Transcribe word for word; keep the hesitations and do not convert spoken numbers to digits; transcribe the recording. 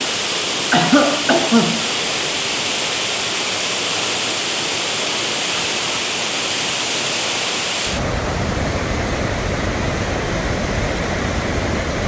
(no speech)